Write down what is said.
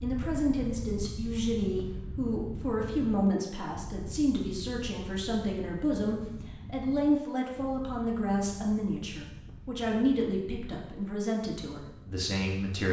In the present instance, Eugenie, who for a few moments past had seemed to be searching for something in her bosom, at length let fall upon the grass a miniature, which I immediately picked up and presented to her. The same material